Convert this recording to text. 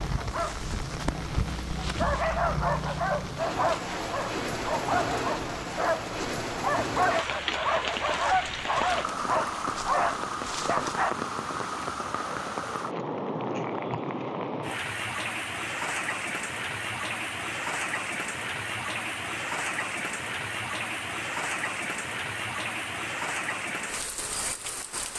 (no speech)